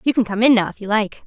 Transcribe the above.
You can come in now if you like.